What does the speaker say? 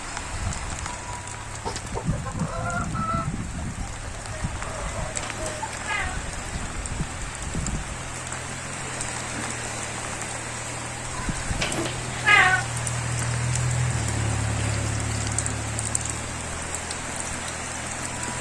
(no speech)